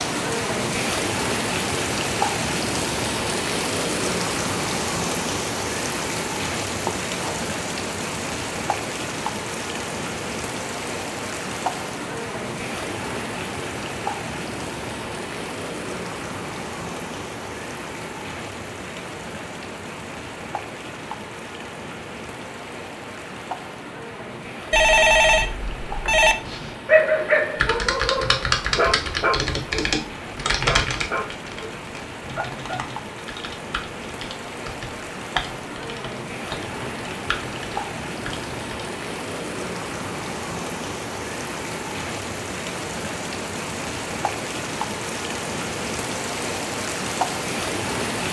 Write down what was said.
(no speech)